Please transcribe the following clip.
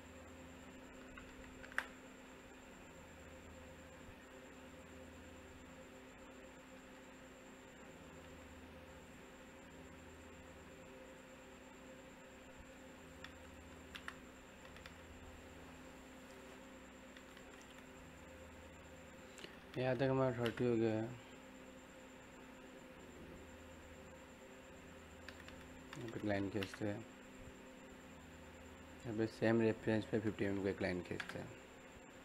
यहाँ तक हमारा 30 हो गया है। एक लाइन खींचते हैं, यहाँ पे सेम रेफरेंस पे 50 mm का एक लाइन खींचते हैं।